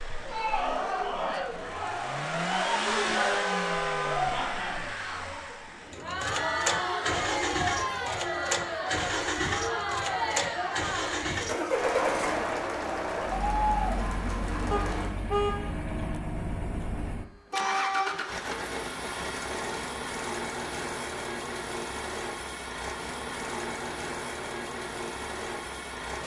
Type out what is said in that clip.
(no speech)